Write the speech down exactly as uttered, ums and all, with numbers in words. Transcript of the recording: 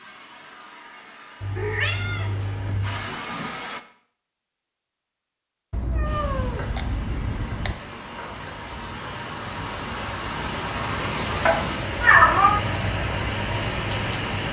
(no speech)